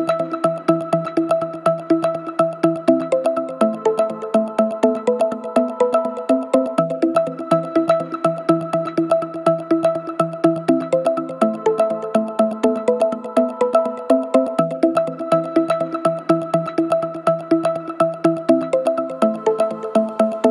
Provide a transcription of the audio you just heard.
(no speech)